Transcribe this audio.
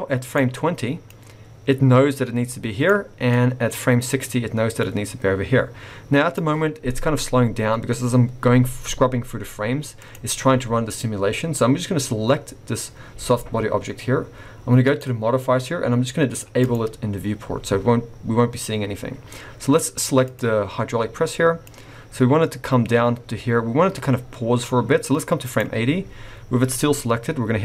At frame 20, it knows that it needs to be here, and at frame 60 it knows that it needs to be over here. Now at the moment it's kind of slowing down because as I'm scrubbing through the frames, it's trying to run the simulation. So I'm just going to select this soft body object here. I'm going to go to the modifiers here, and I'm just going to disable it in the viewport, so we won't be seeing anything. So let's select the hydraulic press here. So we want it to come down to here. We want it to kind of pause for a bit, so let's come to frame 80. With it still selected, we're going to